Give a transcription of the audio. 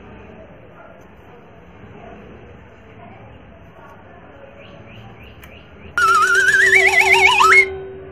(no speech)